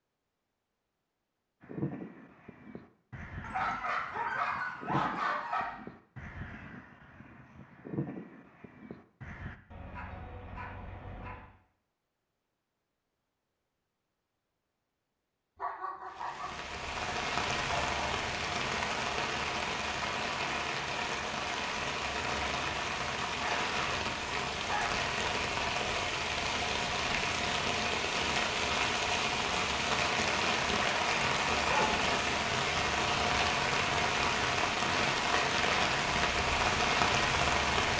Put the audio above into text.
(no speech)